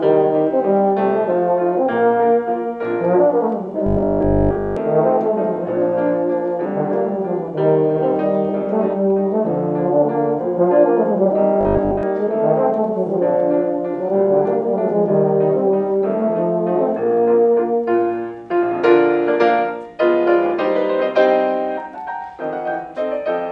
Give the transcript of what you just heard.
(no speech)